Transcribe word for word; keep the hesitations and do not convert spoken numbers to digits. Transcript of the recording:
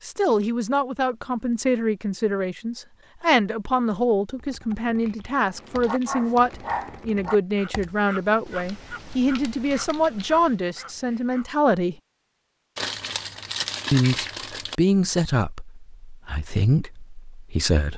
Still, he was not without compensatory considerations, and, upon the whole, took his companion to task for evincing what, in a good-natured roundabout way, he hinted to be a somewhat jaundiced sentimentality. "He's being set up, I think," he said.